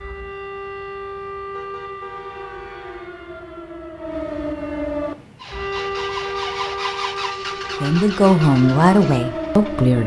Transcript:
Then we go home right away. Oh, clear.